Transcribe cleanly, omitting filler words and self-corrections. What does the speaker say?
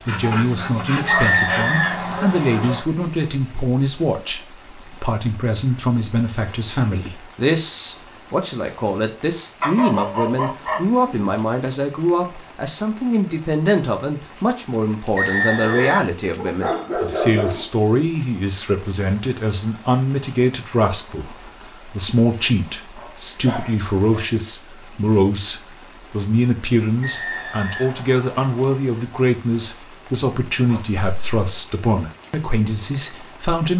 The journey was not an expensive one, and the ladies would not let him pawn his watch, parting present from his benefactor's family. This, what shall I call it, this dream of women grew up in my mind as I grew up as something independent of and much more important than the reality of women. In Seal's story, he is represented as an unmitigated rascal, a small cheat, stupidly ferocious, morose, of mean appearance, and altogether unworthy of the greatness this opportunity had thrust upon him. Acquaintances found him